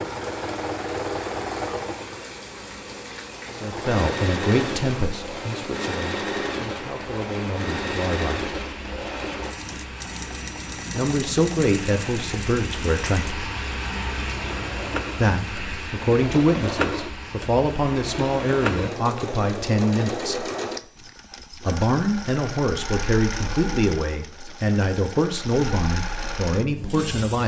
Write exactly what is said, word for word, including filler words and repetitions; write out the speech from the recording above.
There fell in a great tempest in Switzerland incalculable numbers of larvae, numbers so great that hosts of birds were attracted. That, according to witnesses, the fall upon this small area occupied ten minutes. A barn and a horse were carried completely away, and neither horse nor barn, nor any portion of either,